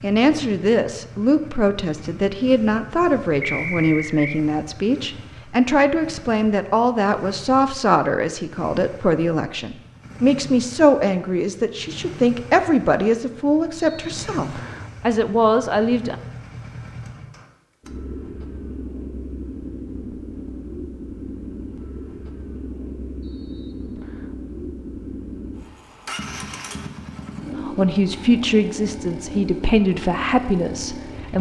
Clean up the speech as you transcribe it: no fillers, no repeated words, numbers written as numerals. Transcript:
In answer to this, Luke protested that he had not thought of Rachel when he was making that speech, and tried to explain that all that was soft solder, as he called it, for the election. Makes me so angry is that she should think everybody is a fool except herself. As it was, I lived... on whose future existence he depended for happiness,